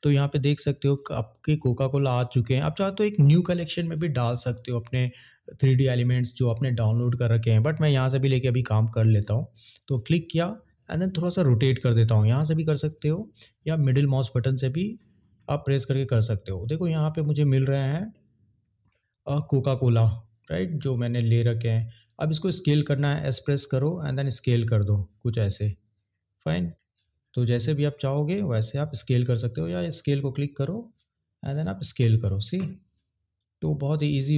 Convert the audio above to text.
तो यहाँ पे देख सकते हो आपके कोका कोला आ चुके हैं। आप चाहो तो एक न्यू कलेक्शन में भी डाल सकते हो अपने 3D एलिमेंट्स जो आपने डाउनलोड कर रखे हैं, बट मैं यहाँ से भी लेके अभी काम कर लेता हूँ। तो क्लिक किया एंड देन थोड़ा सा रोटेट कर देता हूँ, यहाँ से भी कर सकते हो या मिडिल माउस बटन से भी आप प्रेस करके कर सकते हो। देखो यहाँ पे मुझे मिल रहे हैं कोका कोला, राइट, जो मैंने ले रखे हैं। अब इसको स्केल करना है, एस प्रेस करो एंड देन स्केल कर दो कुछ ऐसे, फाइन। तो जैसे भी आप चाहोगे वैसे आप स्केल कर सकते हो, या स्केल को क्लिक करो एंड देन आप स्केल करो। सी, तो बहुत ही ईजी